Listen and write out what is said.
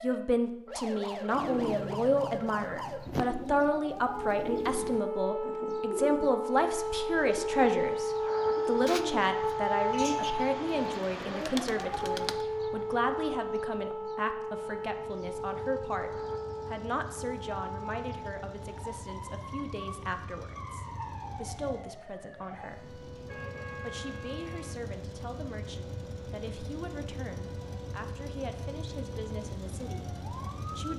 You've been to me not only a loyal admirer, but a thoroughly upright and estimable example of life's purest treasures. The little chat that Irene apparently enjoyed in the conservatory would gladly have become an act of forgetfulness on her part, had not Sir John reminded her of its existence a few days afterwards, bestowed this present on her. But she bade her servant to tell the merchant that if he would return, after he had finished his business in the city, she would